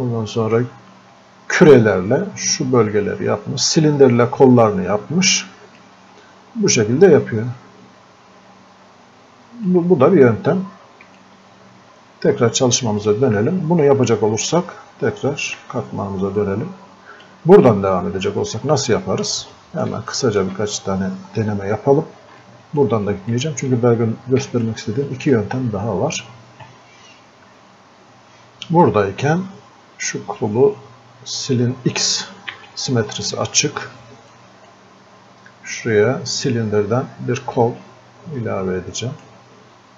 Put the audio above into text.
Ondan sonra kürelerle şu bölgeleri yapmış. Silindirle kollarını yapmış. Bu şekilde yapıyor. Bu da bir yöntem. Tekrar çalışmamıza dönelim. Bunu yapacak olursak tekrar katmanımıza dönelim. Buradan devam edecek olsak nasıl yaparız? Hemen kısaca birkaç tane deneme yapalım. Buradan da gitmeyeceğim. Çünkü daha göstermek istediğim iki yöntem daha var. Buradayken şu kolu silin X simetrisi açık. Şuraya silindirden bir kol ilave edeceğim.